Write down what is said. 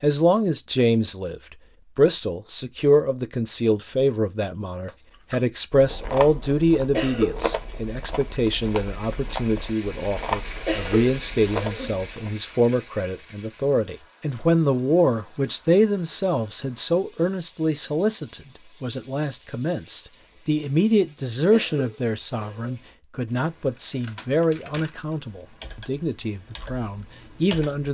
As long as James lived, Bristol, secure of the concealed favor of that monarch, had expressed all duty and obedience in expectation that an opportunity would offer of reinstating himself in his former credit and authority. And when the war, which they themselves had so earnestly solicited, was at last commenced, the immediate desertion of their sovereign could not but seem very unaccountable to the dignity of the crown, even under